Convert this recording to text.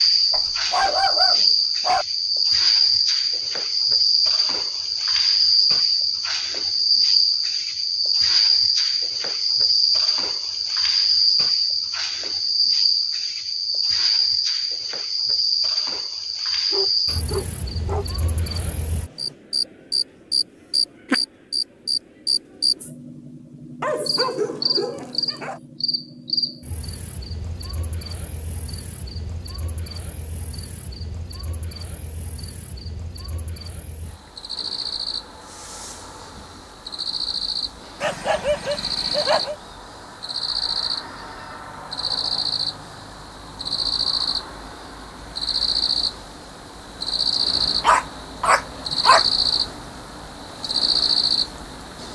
(no speech)